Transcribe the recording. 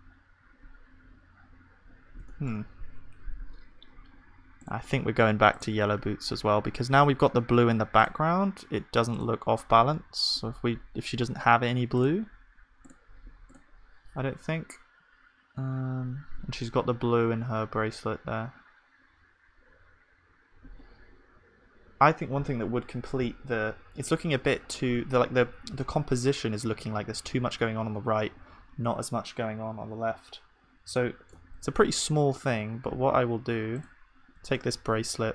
I think we're going back to yellow boots as well, because now we've got the blue in the background, it doesn't look off balance. So if she doesn't have any blue, I don't think. And she's got the blue in her bracelet there. I think one thing that would complete it's looking a bit too, the composition is looking like there's too much going on the right, not as much going on the left. So it's a pretty small thing, but what I will do, take this bracelet,